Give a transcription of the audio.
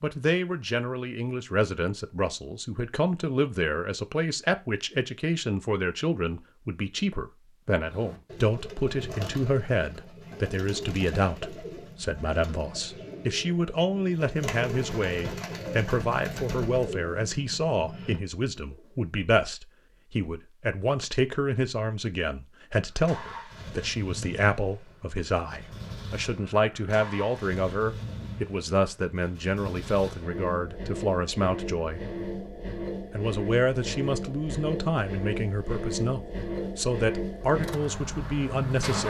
but they were generally English residents at Brussels who had come to live there as a place at which education for their children would be cheaper than at home. "Don't put it into her head that there is to be a doubt," said Madame Voss. If she would only let him have his way and provide for her welfare as he saw, in his wisdom, would be best, he would at once take her in his arms again and tell her that she was the apple of his eye. "I shouldn't like to have the altering of her." It was thus that men generally felt in regard to Florence Mountjoy, and was aware that she must lose no time in making her purpose known, so that articles which would be unnecessary